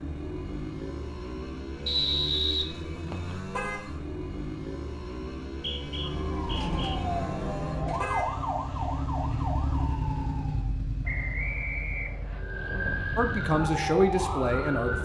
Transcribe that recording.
Art becomes a showy display and art